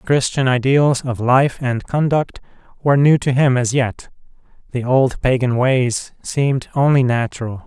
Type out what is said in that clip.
Christian ideals of life and conduct were new to him as yet. The old pagan ways seemed only natural.